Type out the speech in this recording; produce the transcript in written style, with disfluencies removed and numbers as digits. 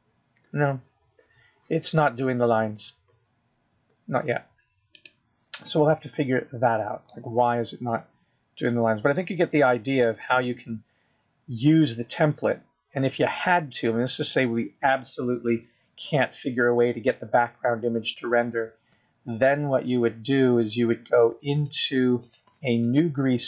No, it's not doing the lines. Not yet. So we'll have to figure that out. Like, why is it not doing the lines? But I think you get the idea of how you can use the template. And if you had to, I mean, let's just say we absolutely can't figure a way to get the background image to render, then what you would do is you would go into a new grease